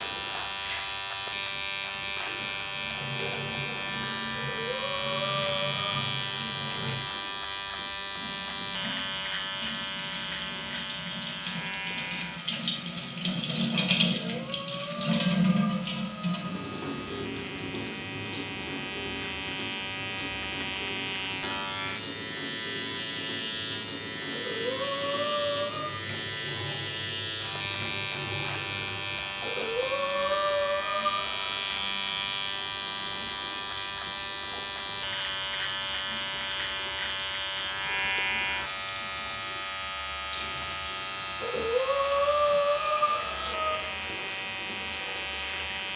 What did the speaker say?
(no speech)